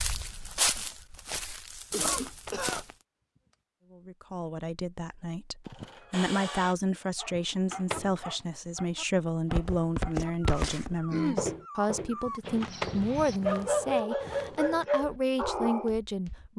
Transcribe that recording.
I will recall what I did that night, and that my 1,000 frustrations and selfishnesses may shrivel and be blown from their indulgent memories. Cause people to think more than they say, and not outrage language and